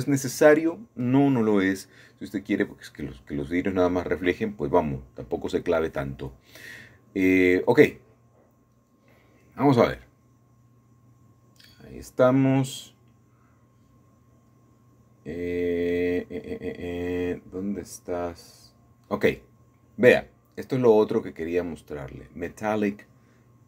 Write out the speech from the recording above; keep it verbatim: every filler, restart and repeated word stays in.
¿Es necesario? No, no lo es. Si usted quiere pues, que, los, que los vidrios nada más reflejen, pues vamos, tampoco se clave tanto. Eh, ok. Vamos a ver. Ahí estamos. Eh, eh, eh, eh, ¿Dónde estás? Ok. Vea, esto es lo otro que quería mostrarle. Metallic